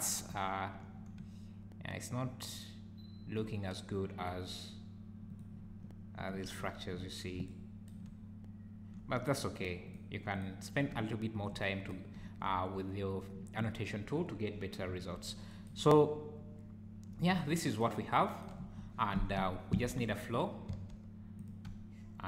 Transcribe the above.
it's not looking as good as these fractures you see, but that's okay. You can spend a little bit more time to with your annotation tool to get better results. So yeah, this is what we have, and we just need a flow.